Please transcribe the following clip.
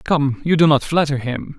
Come, you do not flatter him.